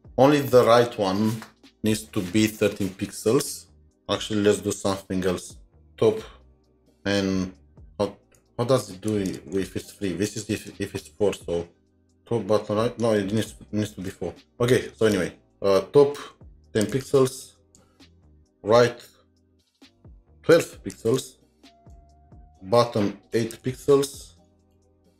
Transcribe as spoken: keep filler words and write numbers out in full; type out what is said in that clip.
only the right one needs to be thirteen pixels. Actually, let's do something else. Top and how, how does it do it if it's three? This is if, if it's four, so top button right? No, it needs, it needs to be four. Okay, so anyway, uh, top ten pixels, right twelve pixels, bottom eight pixels,